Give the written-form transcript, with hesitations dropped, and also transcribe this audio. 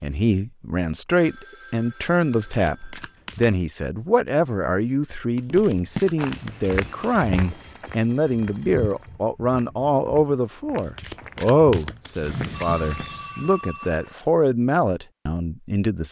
And he ran straight and turned the tap. Then he said, "Whatever are you three doing, sitting there crying and letting the beer run all over the floor?" "Oh," says the father, "look at that horrid mallet down into the